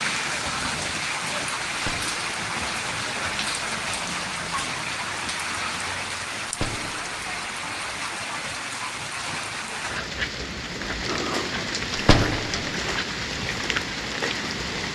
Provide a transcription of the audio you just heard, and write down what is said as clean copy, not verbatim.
(no speech)